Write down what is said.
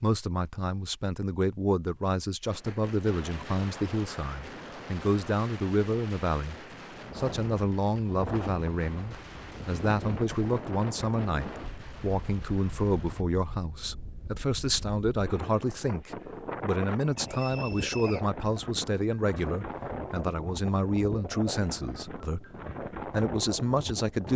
Most of my time was spent in the great wood that rises just above the village and climbs the hillside, and goes down to the river in the valley. Such another long, lovely valley, Raymond, as that on which we looked one summer night, walking to and fro before your house. At first astounded, I could hardly think, but in a minute's time I was sure that my pulse was steady and regular, and that I was in my real and true senses. And it was as much as I could do